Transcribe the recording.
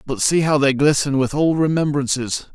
but see how they glisten with old remembrances.